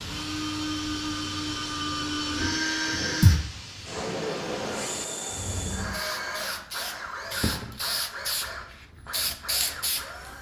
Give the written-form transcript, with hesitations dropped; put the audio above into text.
(no speech)